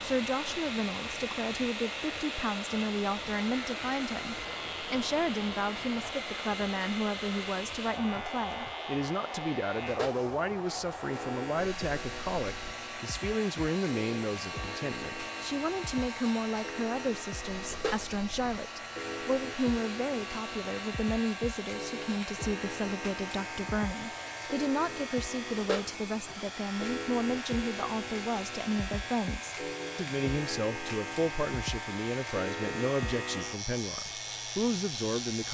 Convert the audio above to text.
Sir Joshua Reynolds declared he would give £50 to know the author and meant to find him, and Sheridan vowed he must get the clever man, whoever he was, to write him a play. It is not to be doubted that although Whitey was suffering from a light attack of colic, his feelings were in the main those of contentment. She wanted to make her more like her other sisters, Esther and Charlotte, both of whom were very popular with the many visitors who came to see the celebrated Dr. Burnham. They did not give her secret away to the rest of the family, nor mention who the author was to any of their friends. Admitting himself to a full partnership in the enterprise met no objection from Penrod, who was absorbed in the